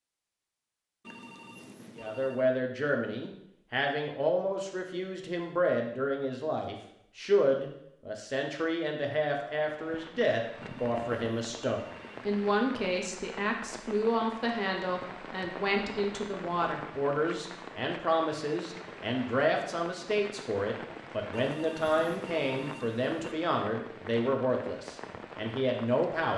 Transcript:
The other, whether Germany, having almost refused him bread during his life, should, a century and a half after his death, offer him a stone. In one case, the axe flew off the handle and went into the water. Orders and promises and drafts on the states for it, but when the time came for them to be honored, they were worthless, and he had no power